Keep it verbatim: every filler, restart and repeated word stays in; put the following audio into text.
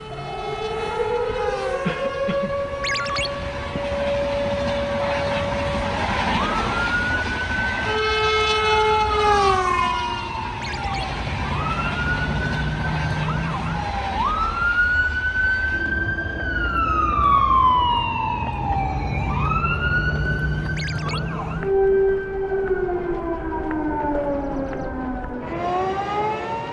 (no speech)